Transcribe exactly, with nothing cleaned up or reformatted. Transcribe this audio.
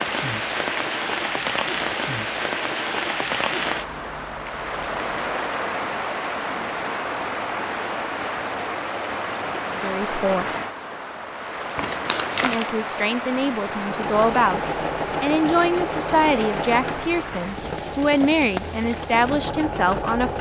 음. 음. Very poor. As his strength enabled him to go about, and enjoying the society of Jack Pearson, who had married and established himself on a